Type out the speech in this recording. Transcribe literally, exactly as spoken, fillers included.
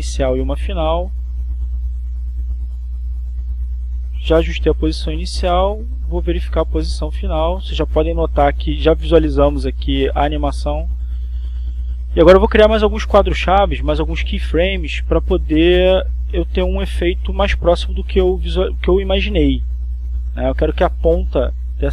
inicial e uma final. Já ajustei a posição inicial, vou verificar a posição final. Vocês já podem notar que já visualizamos aqui a animação. E agora eu vou criar mais alguns quadros-chave, mais alguns keyframes, para poder eu ter um efeito mais próximo do que eu, visual, que eu imaginei. Eu quero que a ponta